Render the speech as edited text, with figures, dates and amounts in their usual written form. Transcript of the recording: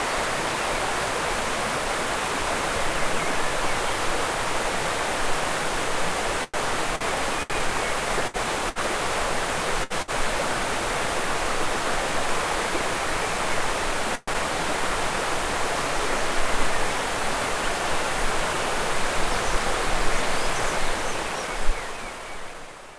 (no speech)